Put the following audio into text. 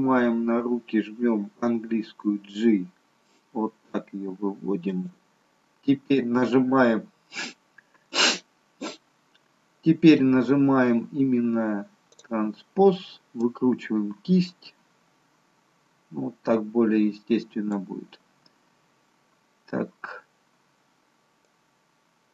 Поднимаем на руки, жмем английскую G. Вот так ее выводим. Теперь нажимаем именно транспоз, выкручиваем кисть. Вот так более естественно будет. Так.